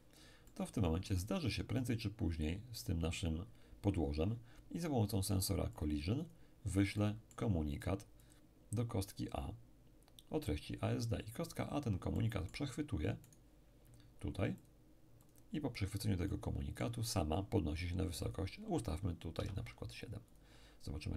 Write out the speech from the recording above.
to w tym momencie zdarzy się prędzej czy później z tym naszym podłożem i za pomocą sensora Collision wyślę komunikat do kostki A o treści ASD. I kostka A ten komunikat przechwytuje tutaj i po przechwyceniu tego komunikatu sama podnosi się na wysokość, ustawmy tutaj na przykład 7. Zobaczymy,